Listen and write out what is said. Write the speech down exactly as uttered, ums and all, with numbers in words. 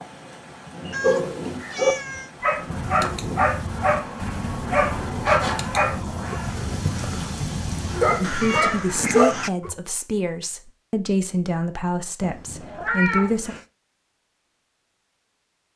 Proved to be the steel heads of spears. Led Jason down the palace steps and through the